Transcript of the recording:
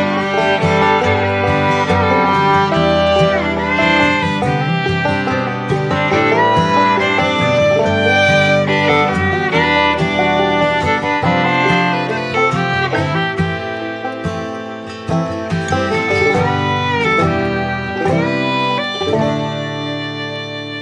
(no speech)